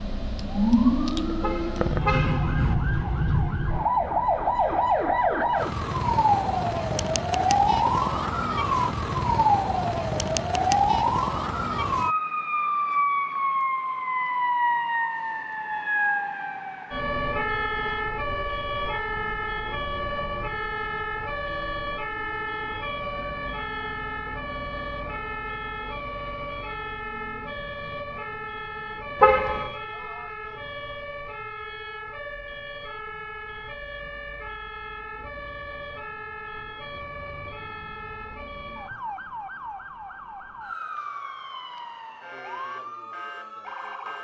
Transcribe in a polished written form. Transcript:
(no speech)